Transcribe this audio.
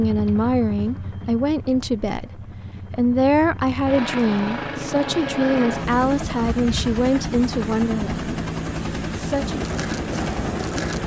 and admiring, I went into bed. And there I had a dream, such a dream as Alice had when she went into Wonderland. Such a dream.